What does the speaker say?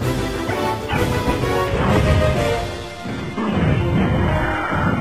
(no speech)